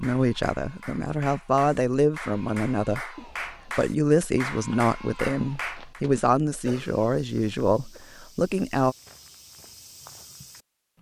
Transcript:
know each other, no matter how far they lived from one another. But Ulysses was not within. He was on the seashore as usual, looking out